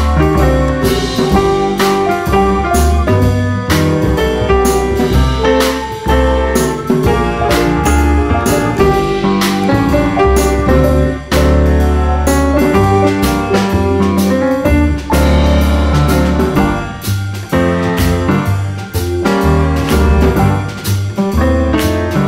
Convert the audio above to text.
(no speech)